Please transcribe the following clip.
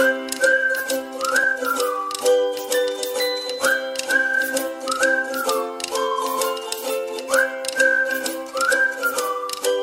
(no speech)